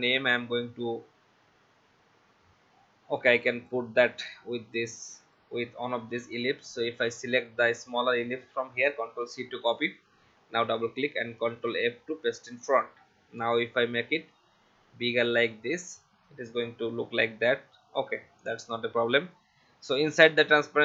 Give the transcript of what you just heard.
name I am going to, okay, I can put that with this, with one of this ellipse. So if I select the smaller ellipse from here, Ctrl C to copy, now double click and Ctrl F to paste in front. Now if I make it bigger like this, it is going to look like that. Okay, that's not a problem. So inside the transparent